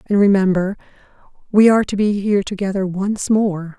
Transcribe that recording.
And remember, we are to be here together once more